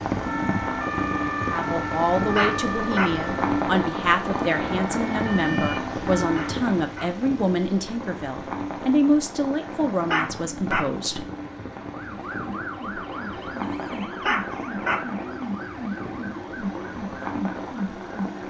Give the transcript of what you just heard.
Travel all the way to Bohemia on behalf of their handsome young member was on the tongue of every woman in Tankerville, and a most delightful romance was composed.